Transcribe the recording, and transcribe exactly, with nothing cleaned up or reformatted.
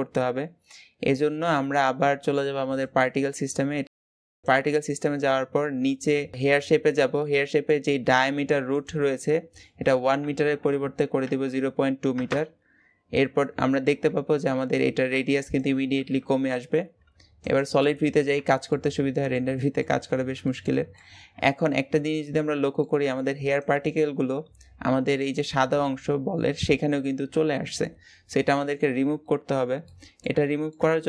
করতে হবে। এজন্য আমরা আবার চলে যাব আমাদের পার্টিকেল সিস্টেমে। পার্টিকেল সিস্টেমে যাওয়ার পর নিচে হেয়ার শেপে যাব। হেয়ার শেপে যে ডায়ামিটার রুট রয়েছে এটা ওয়ান মিটারের পরিবর্তে করে দেব জিরো পয়েন্ট টু মিটার। এরপর আমরা দেখতে পাবো যে আমাদের এটার রেডিয়াস কিন্তু ইমিডিয়েটলি কমে আসবে। এবার সলিড ভিউতে যাই, কাজ করতে সুবিধা হয়, রেন্ডার ভিউতে কাজ করা বেশ মুশকিলের। এখন একটা জিনিস যদি আমরা লক্ষ্য করি, আমাদের হেয়ার পার্টিকেলগুলো আমাদের এই যে সাদা অংশ বলের সেখানেও কিন্তু চলে আসছে। সো এটা আমাদেরকে রিমুভ করতে হবে। এটা রিমুভ করার